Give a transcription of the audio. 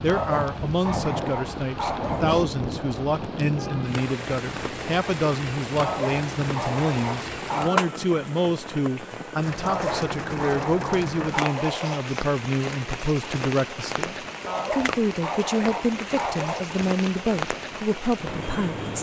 There are among such gutter snipes thousands whose luck ends in the native gutter, half a dozen whose luck lands them into millions, one or two at most who, on the top of such a career, go crazy with the ambition of the parvenu and propose to direct the state. Concluded that you had been the victim of the men in the boat, who were probably pirates.